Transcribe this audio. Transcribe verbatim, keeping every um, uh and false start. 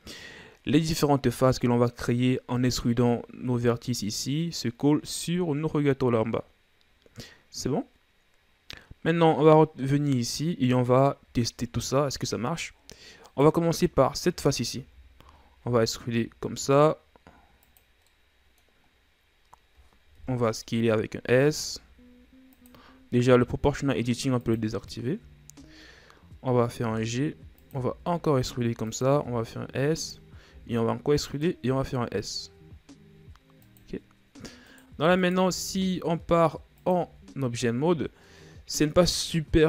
Les différentes faces que l'on va créer en extrudant nos vertices ici se collent sur nos regatons là en bas. C'est bon? Maintenant, on va revenir ici et on va tester tout ça. Est-ce que ça marche? On va commencer par cette face ici. On va extruder comme ça. On va scaler avec un S. Déjà, le proportional editing, on peut le désactiver. On va faire un G. On va encore extruder comme ça. On va faire un S. Et on va encore extruder et on va faire un S. Okay. Donc là, maintenant, si on part en Object Mode, c'est pas super